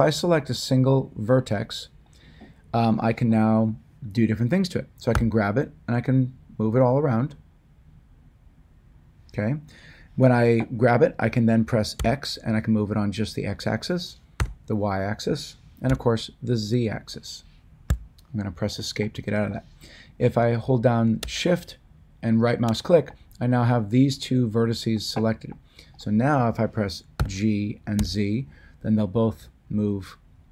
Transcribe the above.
If I select a single vertex, I can now do different things to it. So I can grab it and I can move it all around. Okay. When I grab it, I can then press X and I can move it on just the X-axis, the Y-axis, and of course the Z-axis. I'm going to press Escape to get out of that. If I hold down Shift and right mouse click, I now have these two vertices selected. So now if I press G and Z, then they'll both move